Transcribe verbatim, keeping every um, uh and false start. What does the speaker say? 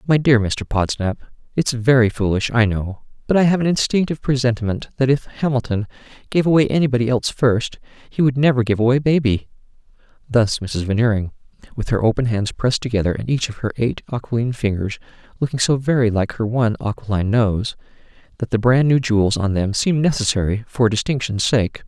My dear Mister Podsnap, it's very foolish, I know, but I have an instinctive presentiment that if Hamilton gave away anybody else first, he would never give away Baby. Thus Missus Veneering, with her open hands pressed together and each of her eight aquiline fingers looking so very like her one aquiline nose, that the brand-new jewels on them seemed necessary for distinction's sake.